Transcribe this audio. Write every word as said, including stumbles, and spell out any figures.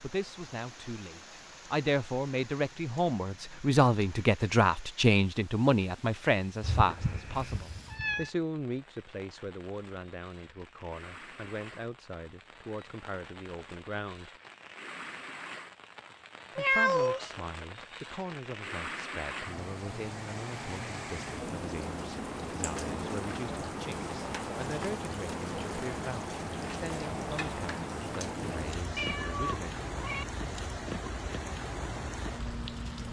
But this was now too late. I therefore made directly homewards, resolving to get the draft changed into money at my friend's as fast as possible. They soon reached a place where the wood ran down into a corner and went outside it towards comparatively open ground. And Fran smiled. The corners of his mouth spread till they were within an uninterrupted distance of his ears. His eyes were reduced to chinks, and divergent rings which appeared out, extending from his mouth like the rays of a rudiment.